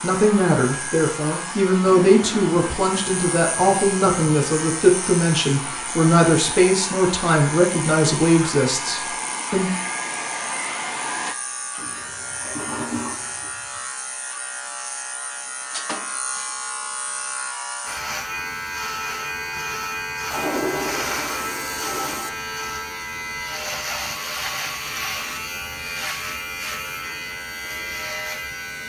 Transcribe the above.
Nothing mattered, therefore, even though they too were plunged into that awful nothingness of the fifth dimension, where neither space nor time recognizably exists.